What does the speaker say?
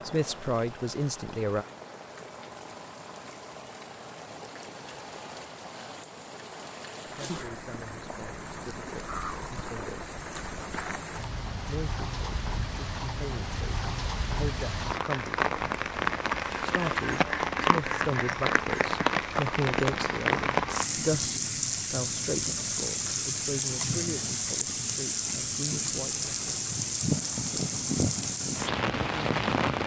Smith's pride was instantly aroused. Carefully examined his friends with the tips of his fingers. Noiselessly, instantaneously, the whole deck crumbled. Startled, Smith stumbled backwards, knocking against the railing. Dust fell straight to the floor, exposing a brilliantly polished streak of greenish-white metal.